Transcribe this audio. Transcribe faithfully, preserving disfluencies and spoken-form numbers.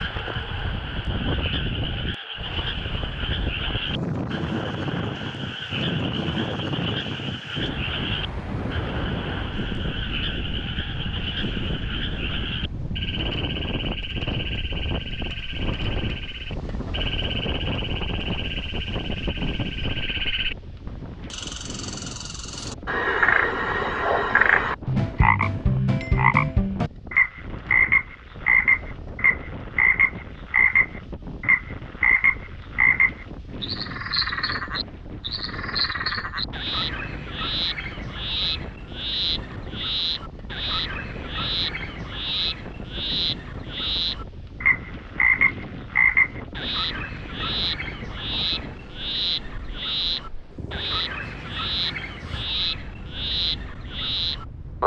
(no speech)